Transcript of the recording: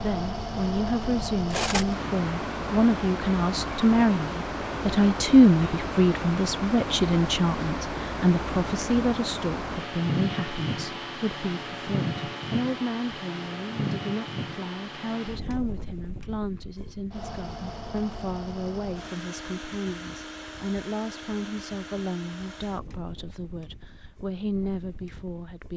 Then, when you have resumed human form, one of you can ask to marry me, that I too may be freed from this wretched enchantment, and the prophecy that a stork would bring me happiness would be fulfilled." An old man came along, and digging up the flower, carried it home with him and planted it in his garden, farther away from his companions, and at last found himself alone in a dark part of the wood, where he never before had been.